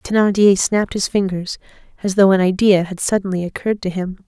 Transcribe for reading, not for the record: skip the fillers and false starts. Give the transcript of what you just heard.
Thénardier snapped his fingers, as though an idea had suddenly occurred to him.